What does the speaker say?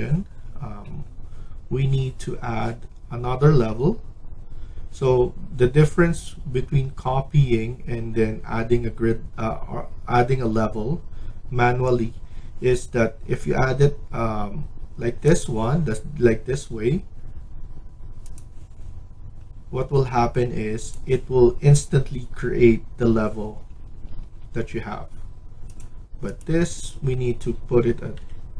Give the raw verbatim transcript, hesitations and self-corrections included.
um, we need to add another level. So the difference between copying and then adding a grid uh, or adding a level manually is that if you add it um, like this one, that's like this way, what will happen is it will instantly create the level that you have. But this, we need to put it at